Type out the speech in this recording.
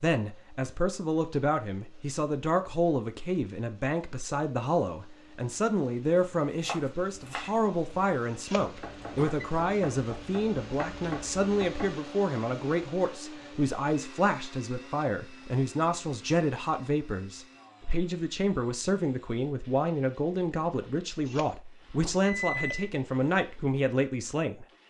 Then, as Percival looked about him, he saw the dark hole of a cave in a bank beside the hollow, and suddenly therefrom issued a burst of horrible fire and smoke, and with a cry as of a fiend, a black knight suddenly appeared before him on a great horse, whose eyes flashed as with fire, and whose nostrils jetted hot vapors. The page of the chamber was serving the queen with wine in a golden goblet richly wrought, which Lancelot had taken from a knight whom he had lately slain.